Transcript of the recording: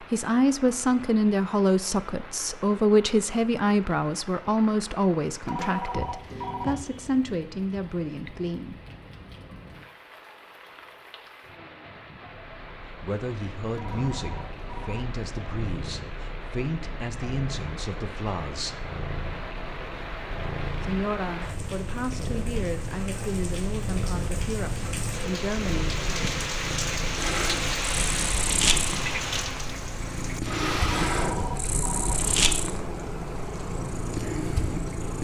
His eyes were sunken in their hollow sockets, over which his heavy eyebrows were almost always contracted, thus accentuating their brilliant gleam. Whether he heard music, faint as the breeze, faint as the incense of the flowers. Senora, for the past 2 years I have been in the northern part of Europe, in Germany.